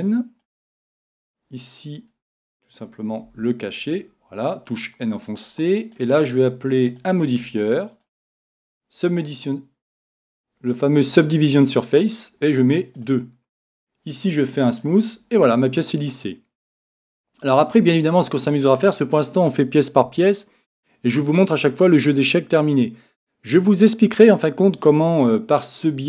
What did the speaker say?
Ici, tout simplement le cacher. Voilà, touche N enfoncée. Et là, je vais appeler un modifieur. Le fameux Subdivision Surface. Et je mets 2. Ici, je fais un smooth. Et voilà, ma pièce est lissée. Alors après, bien évidemment, ce qu'on s'amusera à faire, c'est que pour l'instant, on fait pièce par pièce. Et je vous montre à chaque fois le jeu d'échecs terminé. Je vous expliquerai en fin de compte comment, par ce biais,